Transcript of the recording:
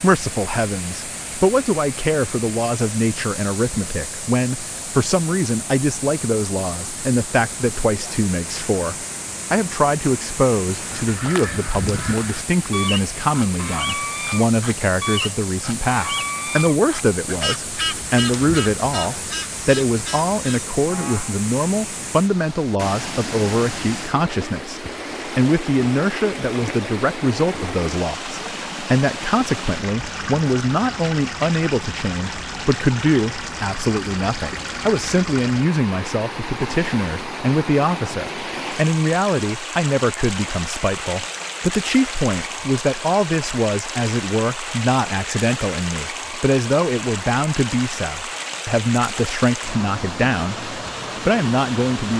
Merciful heavens. But what do I care for the laws of nature and arithmetic, when, for some reason, I dislike those laws and the fact that twice 2 makes 4? I have tried to expose to the view of the public more distinctly than is commonly done, one of the characters of the recent past. And the worst of it was, and the root of it all, that it was all in accord with the normal, fundamental laws of overacute consciousness, and with the inertia that was the direct result of those laws, and that consequently one was not only unable to change, but could do absolutely nothing. I was simply amusing myself with the petitioners and with the officer, and in reality I never could become spiteful. But the chief point was that all this was, as it were, not accidental in me, but as though it were bound to be so. I have not the strength to knock it down, but I am not going to be